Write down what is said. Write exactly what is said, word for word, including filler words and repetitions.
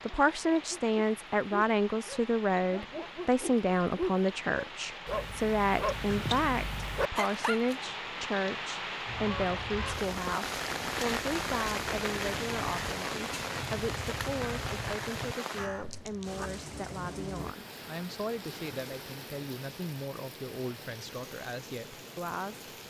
The parsonage stands at right angles to the road, facing down upon the church, so that, in fact, parsonage, church, and Belfry Schoolhouse form three sides of a regular offering, of which the fourth is open to the fields and moors that lie beyond. I am sorry to say that I can tell you nothing more of your old friend's daughter as yet. Wise,